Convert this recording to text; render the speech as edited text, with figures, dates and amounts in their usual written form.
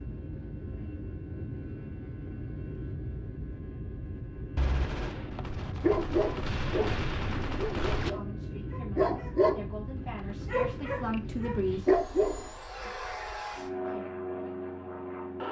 Their golden banners scarcely flung to the breeze.